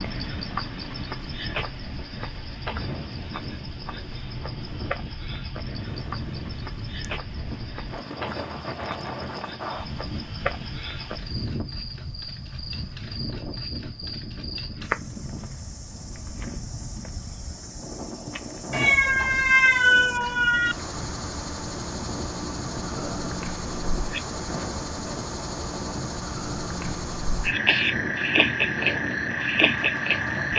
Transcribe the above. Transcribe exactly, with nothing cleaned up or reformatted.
(no speech)